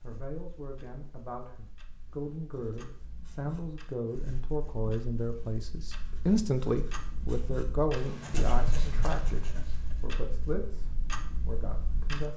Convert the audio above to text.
Her veils were again about her golden girdle, sandals of gold and turquoise in their places. Instantly, with their going, the eyes of attractiveness were put slits, were got congested.